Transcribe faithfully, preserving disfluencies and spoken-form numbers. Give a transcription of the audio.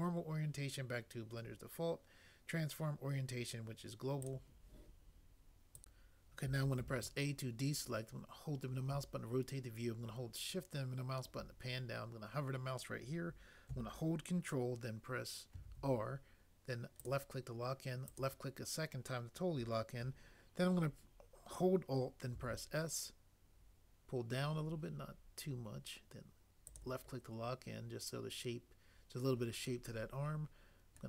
normal orientation back to Blender's default, transform orientation, which is global. Okay, now I'm going to press A to deselect. I'm going to hold the middle mouse button to rotate the view. I'm going to hold Shift and middle mouse button to pan down. I'm going to hover the mouse right here. I'm going to hold Control, then press R, then left click to lock in, left click a second time to totally lock in. Then I'm going to hold Alt, then press S, pull down a little bit, not too much, then left click to lock in just so the shape, just a little bit of shape to that arm. I'm